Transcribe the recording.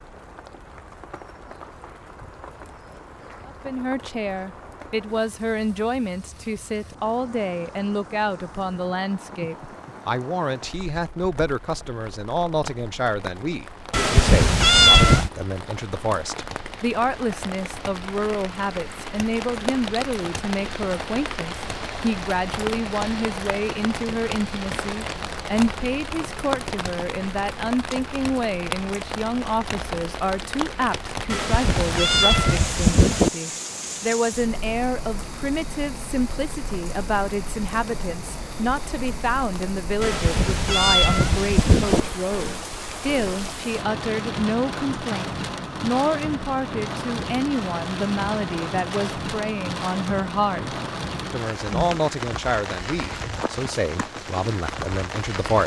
Up in her chair, it was her enjoyment to sit all day and look out upon the landscape. I warrant he hath no better customers in all Nottinghamshire than we, he said, and then entered the forest. The artlessness of rural habits enabled him readily to make her acquaintance. He gradually won his way into her intimacy, and paid his court to her in that unthinking way in which young officers are too apt to trifle with rustic simplicity. There was an air of primitive simplicity about its inhabitants, not to be found in the villages which lie on the great coast roads. Still, she uttered no complaint, nor imparted to anyone the malady that was preying on her heart. Customers in all Nottinghamshire than we. So saying, Robin left and then entered the forest.